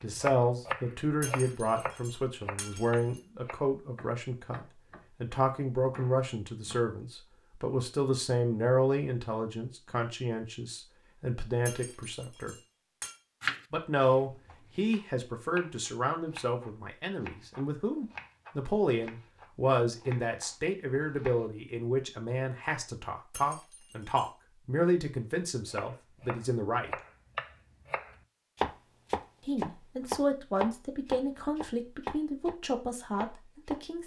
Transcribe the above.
Geselles, the tutor he had brought from Switzerland, was wearing a coat of Russian cut and talking broken Russian to the servants, but was still the same narrowly intelligent, conscientious, and pedantic preceptor. But no, he has preferred to surround himself with my enemies. And with whom? Napoleon was in that state of irritability in which a man has to talk, and talk, merely to convince himself that he's in the right. And so at once there began a conflict between the woodchopper's hut and the king's